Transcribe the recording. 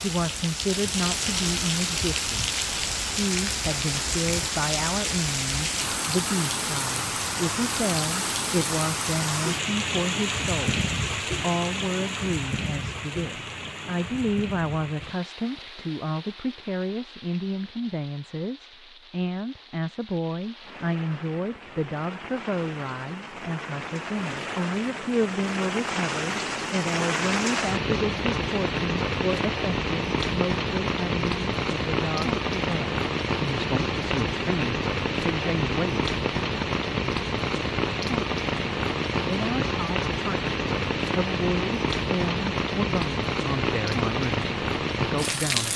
who are considered not to be in existence. He had been killed by our enemies, the beast god. If he fell, it was damnation for his soul. All were agreed as to this. I believe I was accustomed to all the precarious Indian conveyances, and, as a boy, I enjoyed the Dog Prevost rides as much as any. Only a few of them were recovered, and our journeys after this misfortune were effected mostly by means of the Dog Prevost. He was going to see a train 10 days later. In our small apartment of wood and were gone. On there in my room, to gulp down a